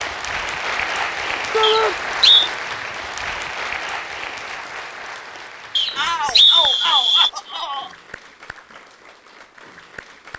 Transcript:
Ow, ow, ow, ow, ow.